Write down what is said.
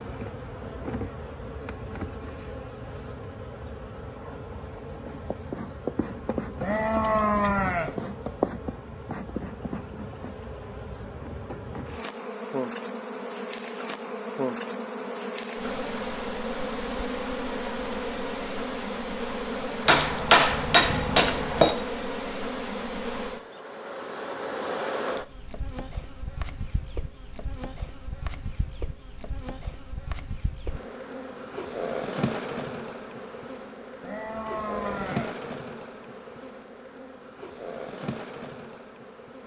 (no speech)